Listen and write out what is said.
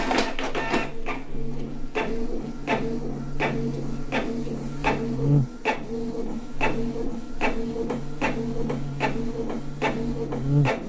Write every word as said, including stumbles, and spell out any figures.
Mm.